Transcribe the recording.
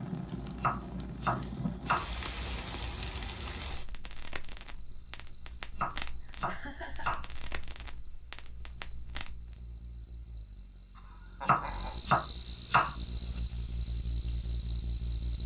(no speech)